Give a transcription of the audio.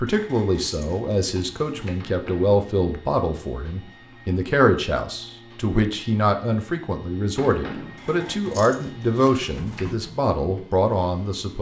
particularly so as his coachman kept a well-filled bottle for him in the carriage house, to which he not unfrequently resorted. But a too ardent devotion to this bottle brought on the supposed